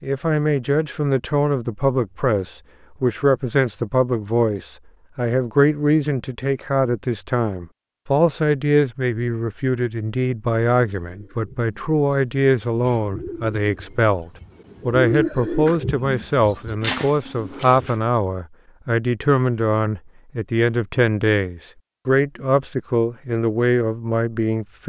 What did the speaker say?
If I may judge from the tone of the public press, which represents the public voice, I have great reason to take heart at this time. False ideas may be refuted indeed by argument, but by true ideas alone are they expelled. What I had proposed to myself in the course of half an hour, I determined on at the end of 10 days. Great obstacle in the way of my being